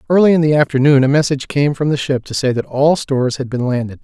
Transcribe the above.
Early in the afternoon, a message came from the ship to say that all stores had been landed.